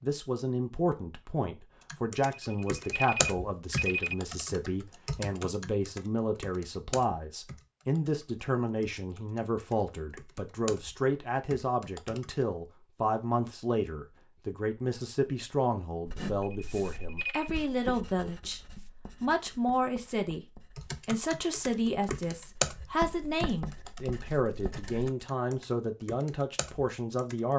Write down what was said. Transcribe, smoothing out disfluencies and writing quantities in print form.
This was an important point, for Jackson was the capital of the state of Mississippi, and was a base of military supplies. In this determination he never faltered, but drove straight at his object until, 5 months later, the great Mississippi stronghold fell before him. Every little village, much more a city, and such a city as this, has a name. Imperative to gain time so that the untouched portions of the army